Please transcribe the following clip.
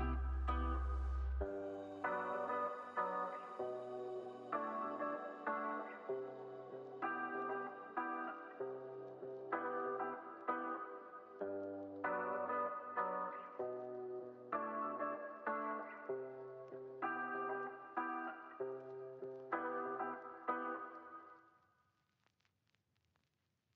(no speech)